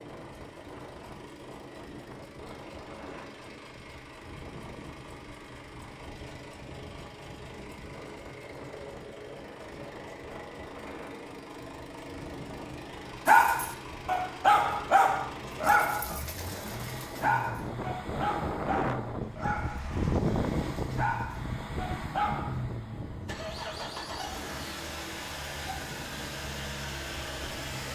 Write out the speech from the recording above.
(no speech)